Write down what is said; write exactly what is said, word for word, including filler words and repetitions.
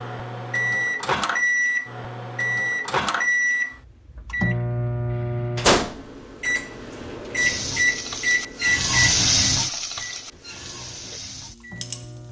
(no speech)